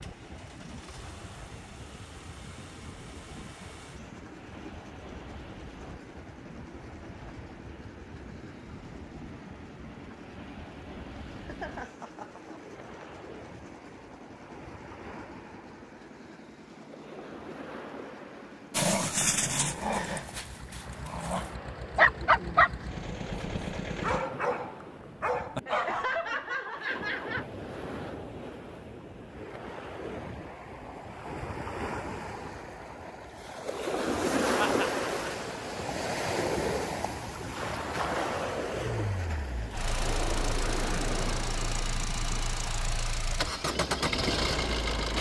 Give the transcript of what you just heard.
(no speech)